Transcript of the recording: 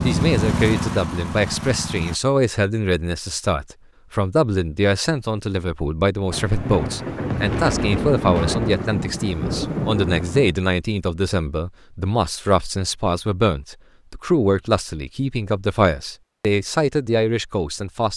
These meals are carried to Dublin by express trains always held in readiness to start. From Dublin, they are sent on to Liverpool by the most rapid boats, and thus gain 12 hours on the Atlantic steamers. On the next day, the 19th of December, the masts, rafts and spars were burnt. The crew worked lustily, keeping up the fires. They sighted the Irish coast and fast